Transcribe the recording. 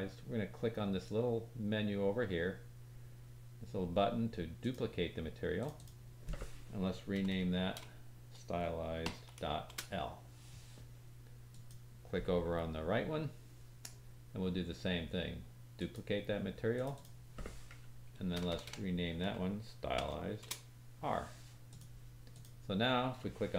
We're going to click on this little menu over here, this little button to duplicate the material, and let's rename that stylized.l. Click over on the right one and we'll do the same thing. Duplicate that material and then let's rename that one stylized R. So now if we click